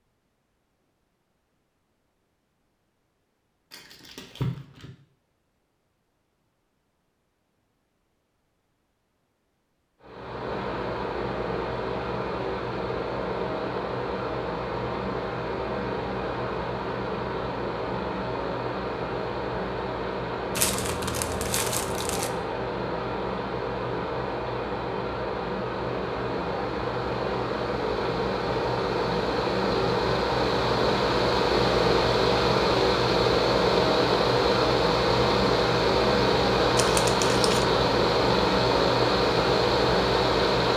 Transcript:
(no speech)